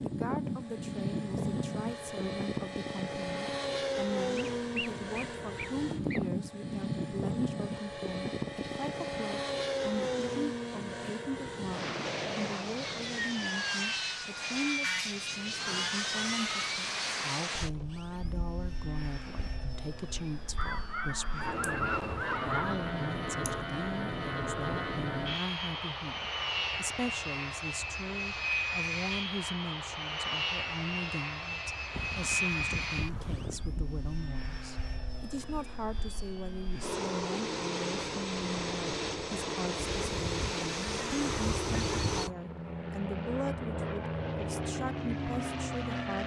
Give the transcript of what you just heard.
The guard of the train was a tried servant of the company, a man who had worked for 22 years without a blemish or complaint. At 5 o'clock on the evening of the 18th of March, in the year already mentioned, the train left Houston station for Manchester. "I'll pay my $1 gladly and take a chance for it," whispered Philip. "But I wouldn't let such a thing as that enter my happy home, especially as this true of one whose emotions are her only guides, as seems to have been the case with the widow Morris." It is not hard to say whether you see a man away from his heart's desperation, being instantly fired, and the bullet which would have struck me passed through the heart